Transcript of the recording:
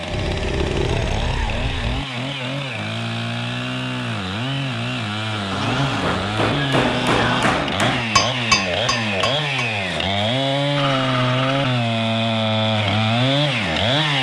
(no speech)